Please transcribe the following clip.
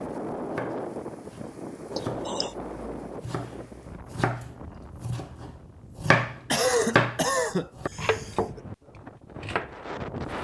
(no speech)